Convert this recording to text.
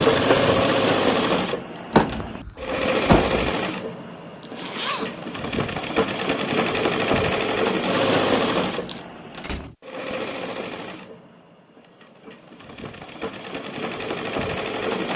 (no speech)